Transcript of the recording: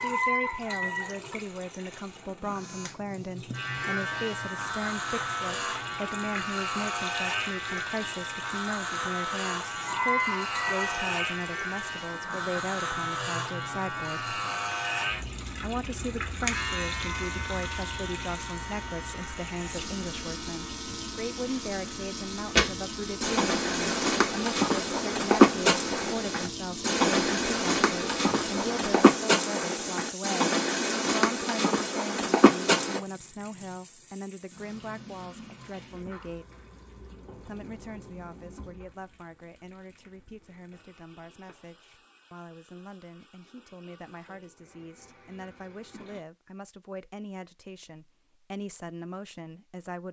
He was very pale as he rode citywards in the comfortable brougham from the Clarendon, and his face had a stern, fixed look, like a man who nerves himself to meet some crisis which he knows is near at hand. Cold meats, glazed pies, and other comestibles were laid out upon the carved-oak sideboard. "I want to see the French jewels," said he, "before I trust Lady Jocelyn's necklace into the hands of English workmen. Great wooden barricades and mountains of uprooted trees are coming, amidst which certain navigators disported themselves with blazing pickaxes, and wheelbarrows full of rubbish blocked the way." The brougham climbed over Farrington Green, and went up Snow Hill, and under the grim black walls of dreadful Newgate. Clement returned to the office where he had left Margaret, in order to repeat to her Mr. Dunbar's message. "While I was in London, and he told me that my heart is diseased, and that if I wish to live I must avoid any agitation, any sudden emotion, as I would